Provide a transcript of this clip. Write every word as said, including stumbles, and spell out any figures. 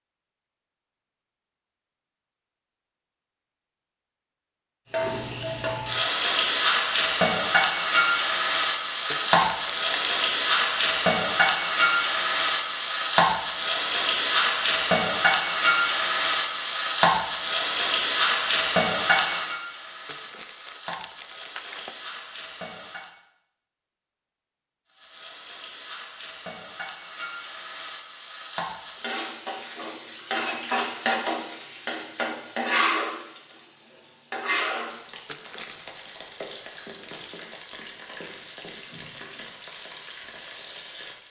(no speech)